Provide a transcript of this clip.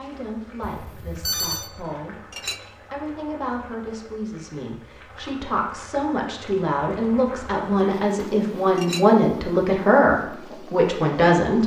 I don't like this Black Pole. Everything about her displeases me. She talks so much too loud and looks at one as if one wanted to look at her, which one doesn't.